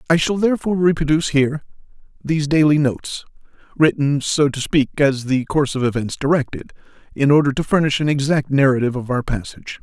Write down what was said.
I shall therefore reproduce here these daily notes, written, so to speak, as the course of events directed, in order to furnish an exact narrative of our passage.